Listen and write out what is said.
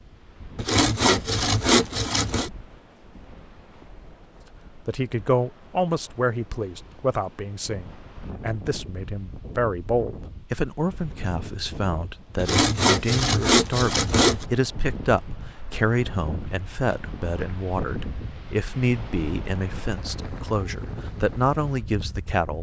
that he could go almost where he pleased without being seen, and this made him very bold. If an orphan calf is found that is in danger of starving, it is picked up, carried home, and fed, bed, and watered, if need be in a fenced enclosure that not only gives the cattle